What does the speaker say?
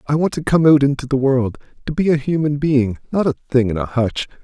I want to come out into the world, to be a human being, not a thing in a hutch.